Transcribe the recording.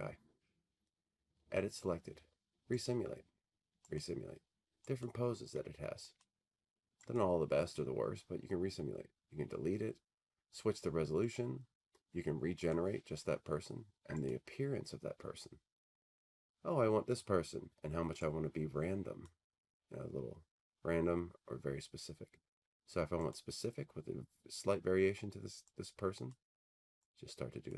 guy. Edit selected. Resimulate. Resimulate. Different poses that it has. They're not all the best or the worst, but you can resimulate. You can delete it, switch the resolution. You can regenerate just that person and the appearance of that person. Oh, I want this person and how much I want to be random. A little random or very specific. So if I want specific with a slight variation to this person, just start to do